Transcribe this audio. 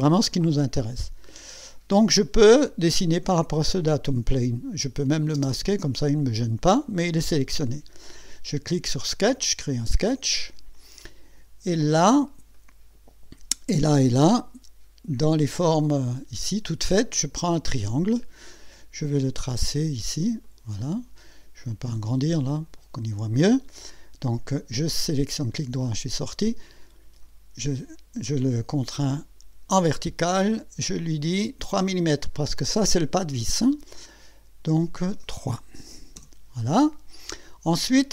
vraiment ce qui nous intéresse. Donc je peux dessiner par rapport à ce datum plane. Je peux même le masquer, comme ça il ne me gêne pas, mais il est sélectionné. Je clique sur Sketch, je crée un sketch, et là, dans les formes ici, toutes faites, je prends un triangle, je vais le tracer ici, voilà, je vais un peu agrandir là, pour qu'on y voit mieux. Donc je sélectionne, clic droit, je suis sorti, je le contrains en vertical, je lui dis 3 mm, parce que ça c'est le pas de vis, hein. Donc 3, voilà. Ensuite,